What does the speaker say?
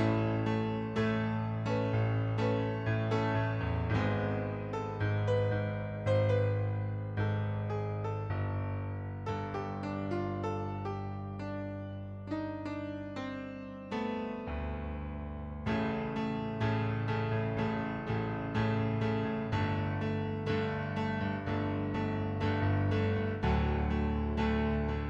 (no speech)